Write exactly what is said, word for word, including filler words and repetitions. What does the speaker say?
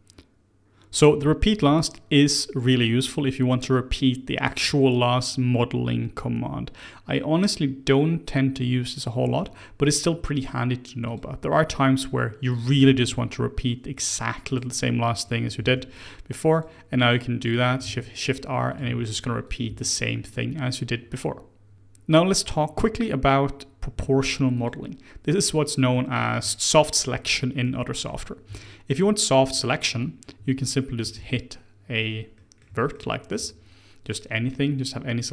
So the repeat last is really useful if you want to repeat the actual last modeling command. I honestly don't tend to use this a whole lot, but it's still pretty handy to know about. There are times where you really just want to repeat exactly the same last thing as you did before, and now you can do that, shift, shift R, and it was just going to repeat the same thing as you did before. Now let's talk quickly about proportional modeling. This is what's known as soft selection in other software. If you want soft selection, you can simply just hit a vert like this, just anything, just have any